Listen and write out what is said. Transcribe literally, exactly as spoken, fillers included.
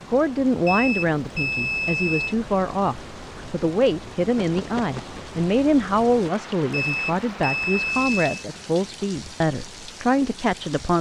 Cord didn't wind around the pinky, as he was too far off, but the weight hit him in the eye and made him howl lustily as he trotted back to his comrades at full speed. Better, trying to catch it upon